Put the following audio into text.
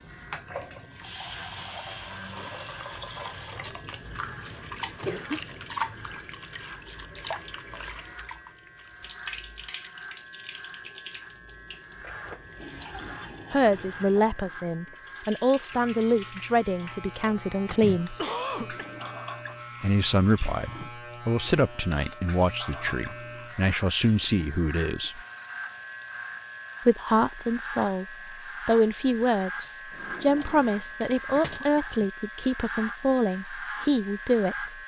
Hers is the leper sin, and all stand aloof, dreading to be counted unclean. And his son replied, I will sit up tonight and watch the tree, and I shall soon see who it is. With heart and soul, though in few words, Jem promised that if aught earthly could keep her from falling, he would do it.